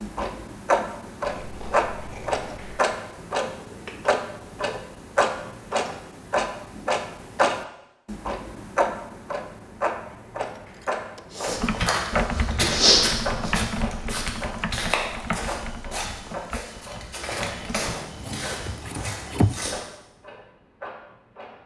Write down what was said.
(no speech)